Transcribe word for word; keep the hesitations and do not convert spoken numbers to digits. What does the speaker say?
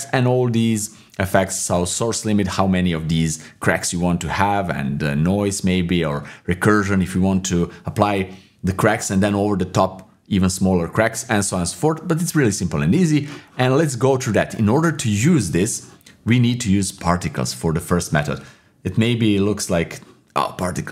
and all these effects, so source limit, how many of these cracks you want to have, and uh, noise maybe, or recursion if you want to apply the cracks and then over the top even smaller cracks, and so on and so forth. But it's really simple and easy, and let's go through that. In order to use this, we need to use particles for the first method. It maybe looks like, oh, particles